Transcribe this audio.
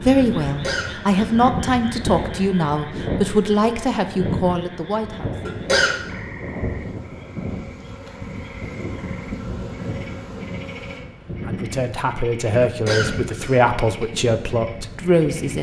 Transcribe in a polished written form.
Very well. I have not time to talk to you now, but would like to have you call at the White House. And returned happily to Hercules with the 3 apples which she had plucked. Roses